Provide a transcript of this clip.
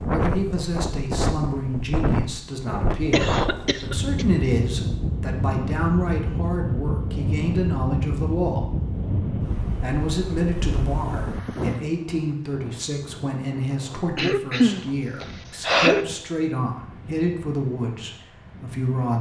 Whether he possessed a slumbering genius does not appear, but certain it is that by downright hard work he gained a knowledge of the law, and was admitted to the bar in 1836 when in his 21st year, kept straight on, headed for the woods a few rods